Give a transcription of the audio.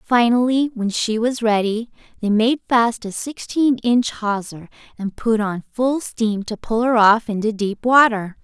Finally, when she was ready, they made fast a 16-inch hawser and put on full steam to pull her off into deep water.